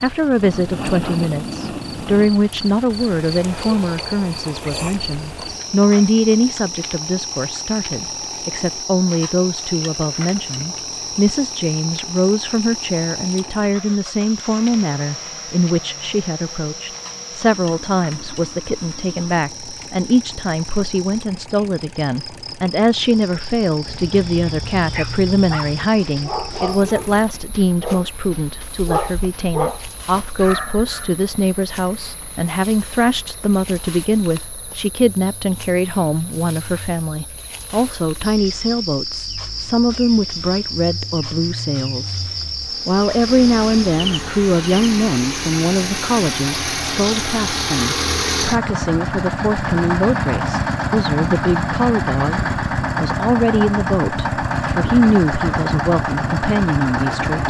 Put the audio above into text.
After a visit of 20 minutes, during which not a word of any former occurrences was mentioned, nor indeed any subject of discourse started, except only those two above mentioned, Mrs. James rose from her chair and retired in the same formal manner in which she had approached. Several times was the kitten taken back, and each time Pussy went and stole it again, and as she never failed to give the other cat a preliminary hiding, it was at last deemed most prudent to let her retain it. Off goes Puss to this neighbour's house, and having thrashed the mother to begin with, she kidnapped and carried home one of her family. Also tiny sailboats, some of them with bright red or blue sails, while every now and then a crew of young men from one of the colleges strolled past them, practicing for the forthcoming boat race. Whizzer, the big collie dog, was already in the boat, for he knew he was a welcome companion on these trips.